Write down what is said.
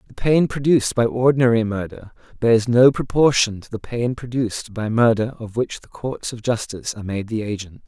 The pain produced by ordinary murder bears no proportion to the pain produced by murder of which the courts of justice are made the agent.